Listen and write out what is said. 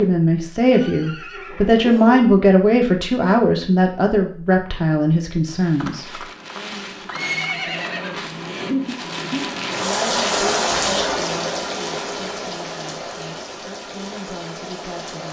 than may say of you, but that your mind will get away for 2 hours from that other reptile and his concerns.